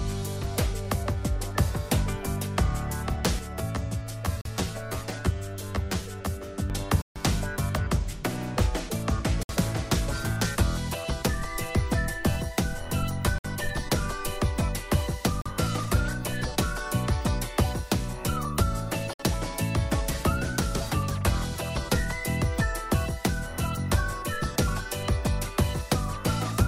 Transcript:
(no speech)